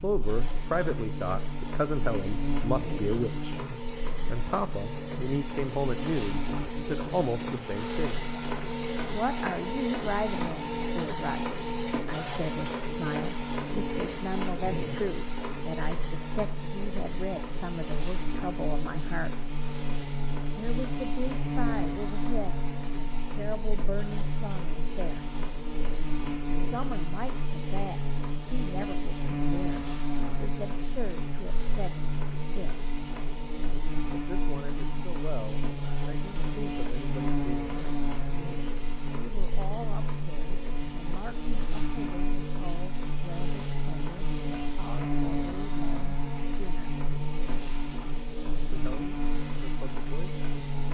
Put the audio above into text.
Clover privately thought that Cousin Helen must be a witch, and Papa, when he came home at noon, did almost the same thing. "What are you driving at, Sir Roger?" I said with a smile. It was none the less true that I suspect he had read some of the worst trouble of my heart. There was the big fire overhead, a terrible burning sun was there. Summer might be bad. He never could compare. It's absurd to upset him still. But this one ended so well, I didn't think of anybody being right. We were all upstairs, and Martin up the room called the Velvet Corner and our dinner.